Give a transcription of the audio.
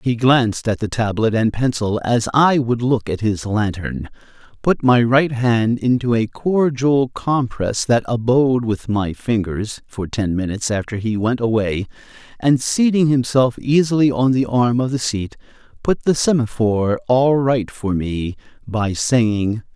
He glanced at the tablet and pencil as I would look at his lantern, put my right hand into a cordial compress that abode with my fingers for 10 minutes after he went away, and seating himself easily on the arm of the seat, put the semaphore all right for me by saying,